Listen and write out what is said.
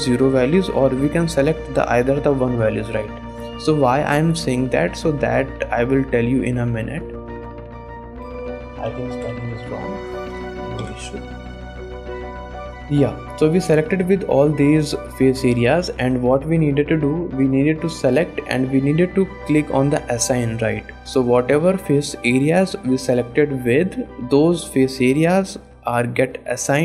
0 values, or we can select either the 1 values, right? So why I am saying that, so that I will tell you in a minute. I think spelling is wrong, no issue. Yeah, so we selected with all these face areas, and what we needed to do, we needed to select and we needed to click on the assign, right? So whatever face areas we selected with, those face areas are get assigned